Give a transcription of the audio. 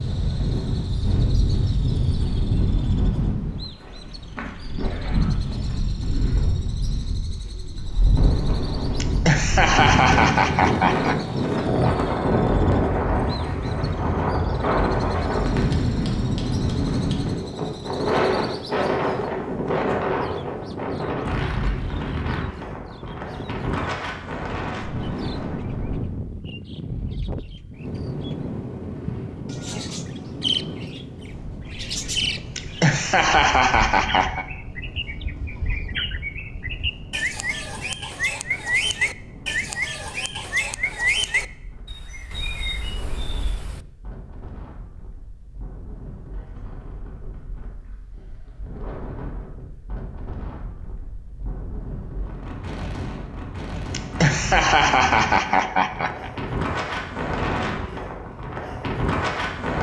(no speech)